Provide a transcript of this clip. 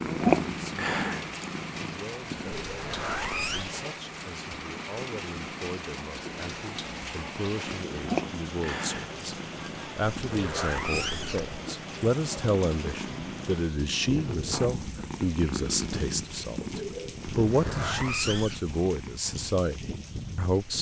After the example of France, let us tell ambition that it is she herself who gives us a taste of solitude. For what does she so much avoid as society? Her hopes